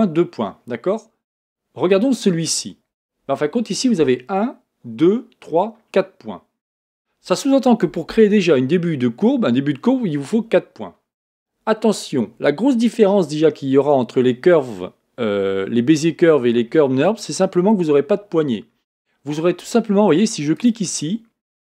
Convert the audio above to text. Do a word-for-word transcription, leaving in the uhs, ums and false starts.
deux points, d'accord? Regardons celui-ci. En fin de compte, ici, vous avez un, deux, trois, quatre points. Ça sous-entend que pour créer déjà un début de courbe, un début de courbe, il vous faut quatre points. Attention, la grosse différence déjà qu'il y aura entre les curves, euh, les Bézier curves et les curves NURBS, c'est simplement que vous n'aurez pas de poignée. Vous aurez tout simplement, vous voyez, si je clique ici,